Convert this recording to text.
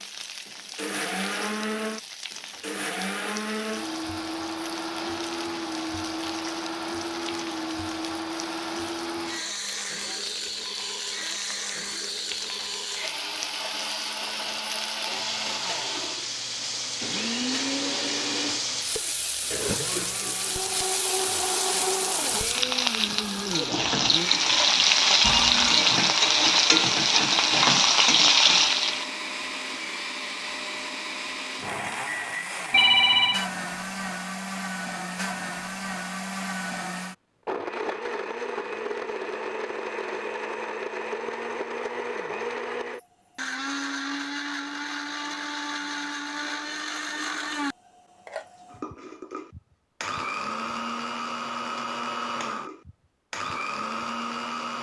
(no speech)